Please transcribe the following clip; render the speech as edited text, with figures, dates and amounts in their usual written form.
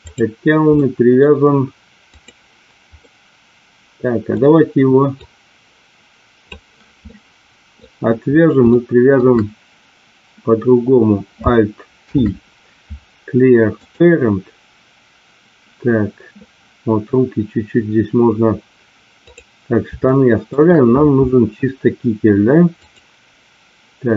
Хотя он и привязан. Так, а давайте его отвяжем и привяжем по-другому. Alt-C. Clear Parent. Так, вот руки чуть-чуть здесь можно. Так, штаны оставляем. Нам нужен чисто китель, да?